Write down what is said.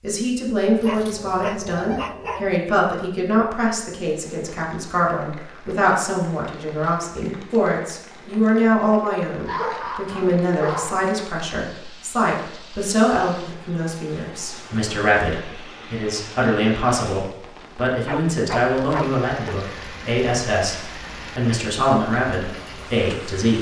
Is he to blame for what his father has done? Harry felt that he could not press the case against Captain Scarborough without somewhat of generosity. "Florence, you are now all my own." There came another, slightest pressure, slight, but so eloquent from those fingers. "Mr. Rabbit, it is utterly impossible, but if you insist, I will loan you a Latin book, A.S.S., and Mr. Solomon Rabbit, A to Z.